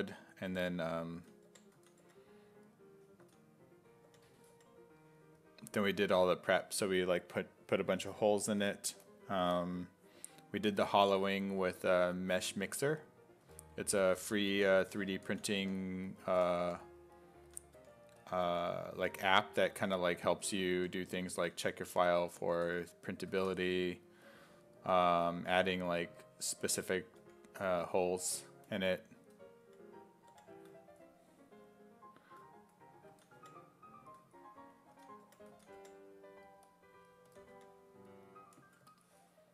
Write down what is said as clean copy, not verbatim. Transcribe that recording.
and then we did all the prep. So we like put a bunch of holes in it. We did the hollowing with a Mesh Mixer. It's a free 3D printing like app that kind of like helps you do things like check your file for printability, adding like specific holes in it.